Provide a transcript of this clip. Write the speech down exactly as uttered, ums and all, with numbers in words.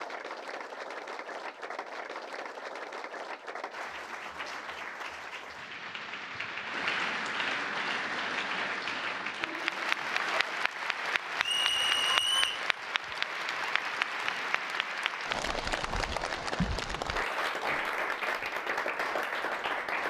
(no speech)